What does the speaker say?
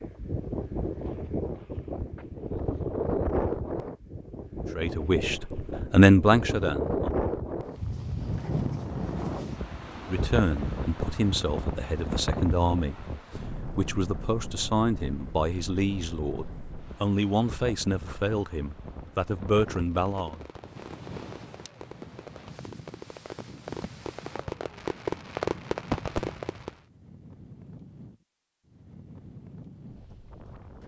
Traitor wished, and then Blanc-Chaudin returned and put himself at the head of the second army, which was the post assigned him by his liege lord. Only one face never failed him, that of Bertrand Ballard.